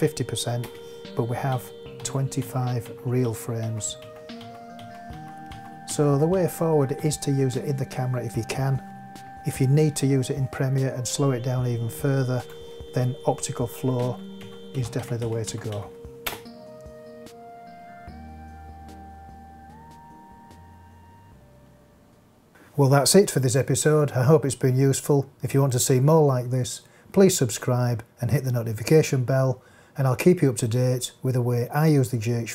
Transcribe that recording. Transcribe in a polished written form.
50%, but we have 25 reel frames. So the way forward is to use it in the camera if you can. If you need to use it in Premiere and slow it down even further, then optical flow is definitely the way to go. Well, that's it for this episode. I hope it's been useful. If you want to see more like this, please subscribe and hit the notification bell, and I'll keep you up to date with the way I use the GH